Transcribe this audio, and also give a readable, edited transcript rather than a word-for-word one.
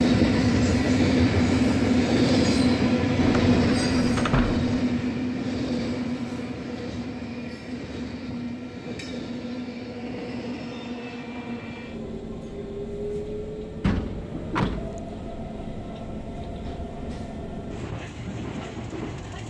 (no speech)